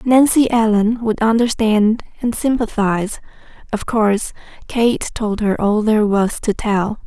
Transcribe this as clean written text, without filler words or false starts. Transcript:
Nancy Ellen would understand and sympathize. Of course, Kate told her all there was to tell.